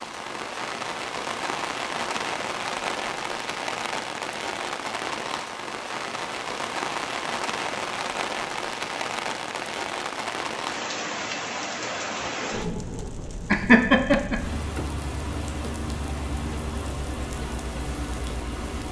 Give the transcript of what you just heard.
(no speech)